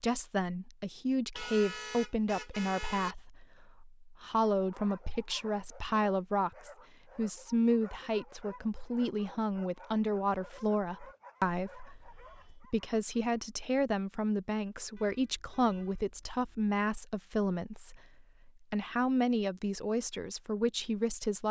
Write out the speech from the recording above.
Just then a huge cave opened up in our path, hollowed from a picturesque pile of rocks whose smooth heights were completely hung with underwater flora. Because he had to tear them from the banks where each clung with its tough mass of filaments. And how many of these oysters, for which he risked his life,